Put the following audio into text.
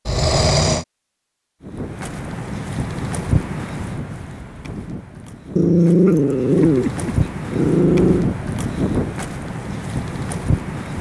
(no speech)